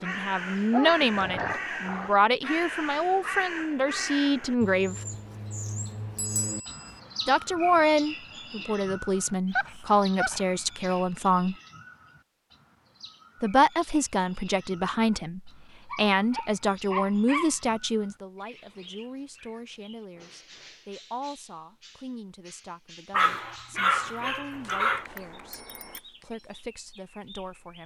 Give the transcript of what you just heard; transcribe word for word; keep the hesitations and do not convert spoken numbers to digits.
didn't have no name on it. Brought it here for my old friend Darcy to engrave. Doctor Warren, reported the policeman, calling upstairs to Carol and Fong. The butt of his gun projected behind him, and as Doctor Warren moved the statue into the light of the jewelry store chandeliers, they all saw, clinging to the stock of the gun, some straggling white hairs. The clerk affixed to the front door for him.